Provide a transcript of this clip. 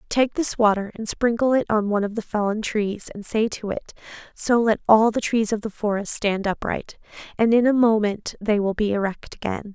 Take this water and sprinkle it on one of the fallen trees, and say to it, 'So let all the trees of the forest stand upright,' and in a moment they will be erect again."